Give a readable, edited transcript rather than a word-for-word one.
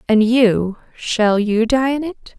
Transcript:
And you, shall you die in it?